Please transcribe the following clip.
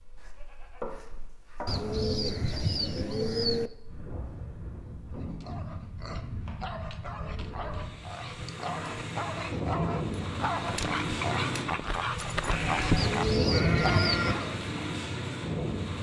(no speech)